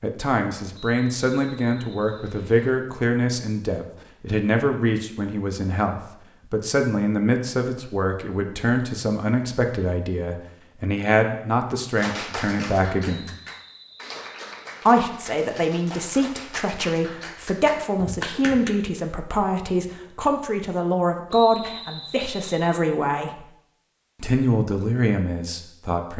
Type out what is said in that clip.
At times his brain suddenly began to work with a vigor, clearness, and depth it had never reached when he was in health, but suddenly in the midst of its work it would turn to some unexpected idea, and he had not the strength to turn it back again. I should say that they mean deceit, treachery, forgetfulness of human duties and proprieties, contrary to the law of God, and vicious in every way. Continual delirium is, thought